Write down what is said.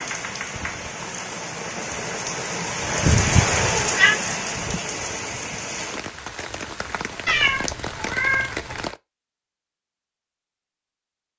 (no speech)